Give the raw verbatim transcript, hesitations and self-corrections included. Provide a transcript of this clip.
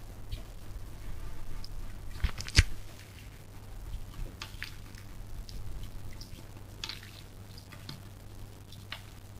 (no speech)